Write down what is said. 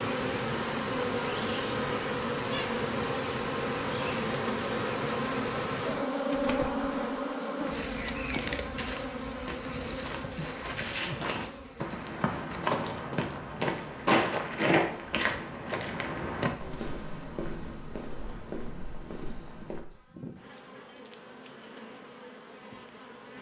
(no speech)